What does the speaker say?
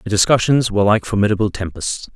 The discussions were like formidable tempests.